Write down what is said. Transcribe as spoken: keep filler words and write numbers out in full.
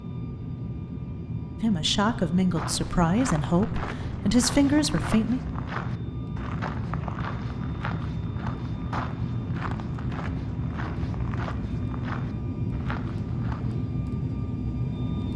him a shock of mingled surprise and hope, and his fingers were faintly...